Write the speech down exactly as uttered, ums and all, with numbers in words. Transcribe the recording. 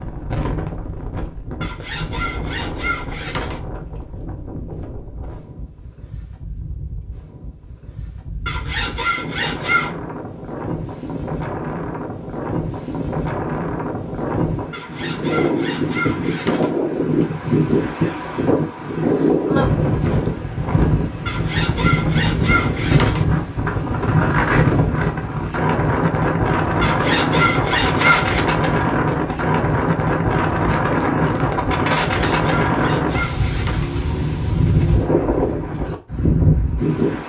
(no speech)